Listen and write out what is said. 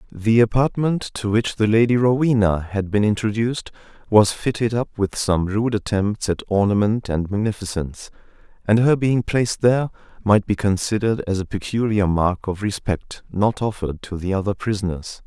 The apartment to which the Lady Rowena had been introduced was fitted up with some rude attempts at ornament and magnificence, and her being placed there might be considered as a peculiar mark of respect not offered to the other prisoners.